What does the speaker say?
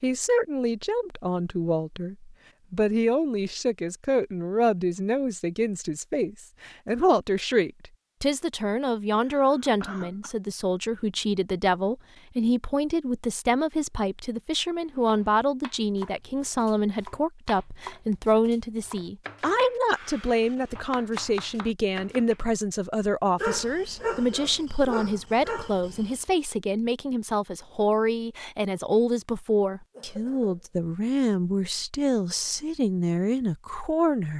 He certainly jumped onto Walter, but he only shook his coat and rubbed his nose against his face, and Walter shrieked. "'Tis the turn of yonder old gentleman," said the soldier who cheated the devil, and he pointed with the stem of his pipe to the fisherman who unbottled the genie that King Solomon had corked up and thrown into the sea. "I'm not to blame that the conversation began in the presence of other officers." The magician put on his red clothes and his face again, making himself as hoary and as old as before. "Killed the ram were still sitting there in a corner.